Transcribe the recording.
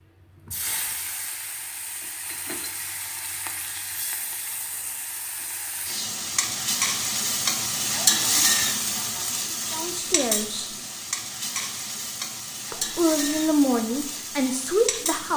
Downstairs, early in the morning, and sweep the house.